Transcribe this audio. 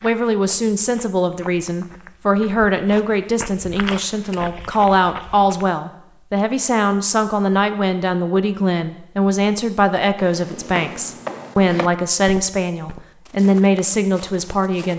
Waverley was soon sensible of the reason, for he heard at no great distance an English sentinel call out "All's well." The heavy sound sunk on the night wind down the woody glen, and was answered by the echoes of its banks. Wind like a setting spaniel, and then made a signal to his party against